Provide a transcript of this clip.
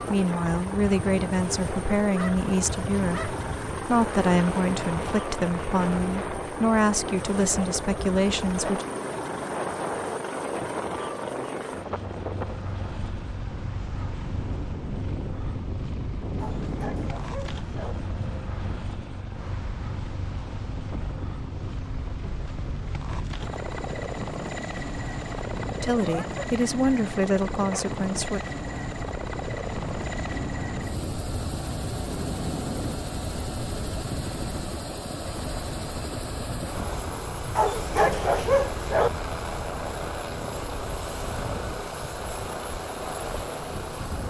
Meanwhile, really great events are preparing in the east of Europe. Not that I am going to inflict them upon you, nor ask you to listen to speculations which... It is wonderfully little consequence what...